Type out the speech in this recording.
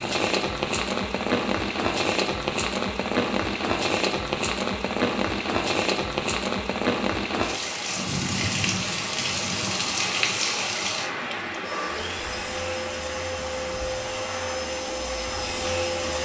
(no speech)